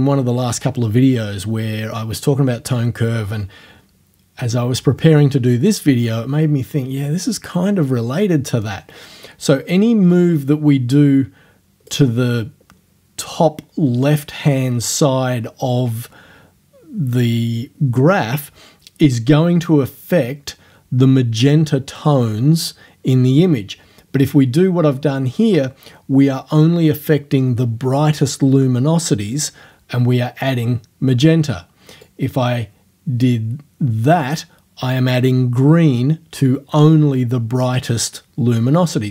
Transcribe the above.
One of the last couple of videos where I was talking about tone curve, and as I was preparing to do this video, it made me think, yeah, this is kind of related to that. So any move that we do to the top left-hand side of the graph is going to affect the magenta tones in the image. But if we do what I've done here, we are only affecting the brightest luminosities and we are adding magenta. If I did that, I am adding green to only the brightest luminosities.